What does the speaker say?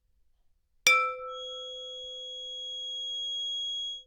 (no speech)